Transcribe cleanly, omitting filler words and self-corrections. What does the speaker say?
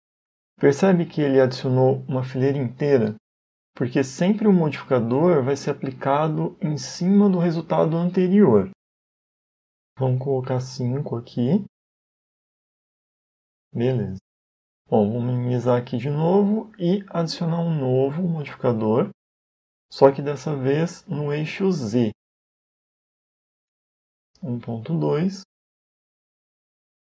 Percebe que ele adicionou uma fileira inteira? Porque sempre o modificador vai ser aplicado em cima do resultado anterior. Vamos colocar 5 aqui. Beleza. Bom, vamos minimizar aqui de novo e adicionar um novo modificador, só que dessa vez no eixo Z. 1.2.